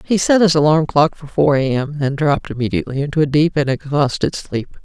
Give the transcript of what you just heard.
He set his alarm clock for 4 a.m. and dropped immediately into a deep and exhausted sleep.